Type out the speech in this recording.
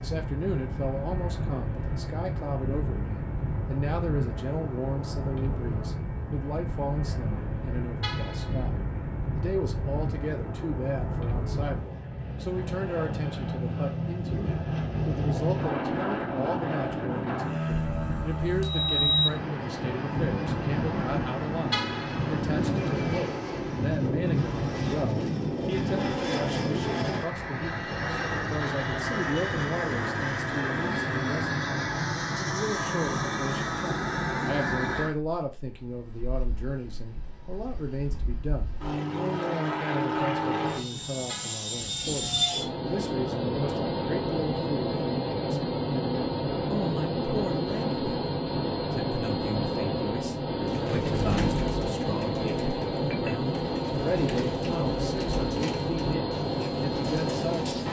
This afternoon it fell almost calm, but the sky clouded over again, and now there is a gentle, warm southerly breeze, with light falling snow and an overcast sky. The day was altogether too bad for outside work, so we turned our attention to the hut interior, with the result that it turned all the matchboard into the kitchen. It appears that getting frightened of the state of affairs, Campbell got out a line and attached it to the boat. Then, manning the line well, he attempted to rush the ship across the heat course. As far as I could see, the open water stands to release the rescue, which is really short of the glacial cap. I have done quite a lot of thinking over the autumn journeys, and a lot remains to be done. Normally, I encounter the prospect of being cut off from our winter quarters. For this reason, I roasted a great deal of food for evenings and "Oh, my poor leg," said Pinocchio in a faint voice, as he wiped his eyes with some straw he had picked up from the ground. Already they had tunneled 6 or 8 feet in, and had begun sizing.